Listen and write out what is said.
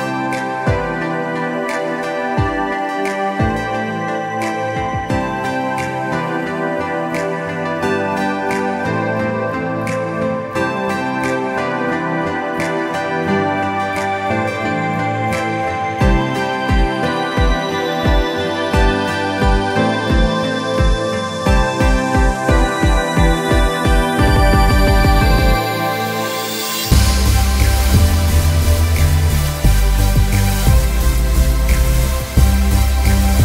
(no speech)